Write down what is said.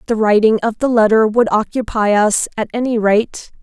The writing of the letter would occupy us at any rate.